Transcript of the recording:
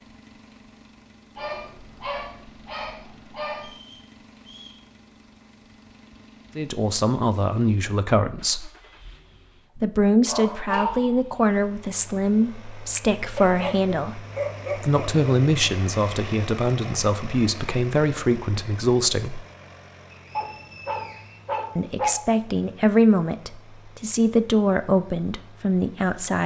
Or some other unusual occurrence. The broom stood proudly in the corner with a slim stick for a handle. The nocturnal emissions after he had abandoned self-abuse became very frequent and exhausting. Expecting every moment to see the door opened from the outside.